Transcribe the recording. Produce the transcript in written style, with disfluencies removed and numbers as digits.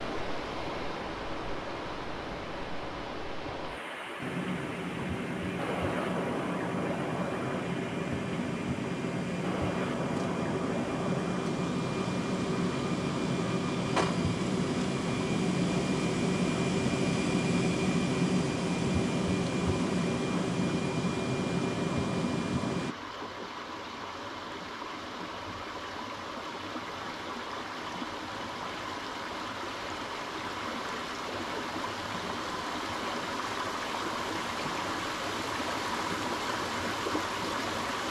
(no speech)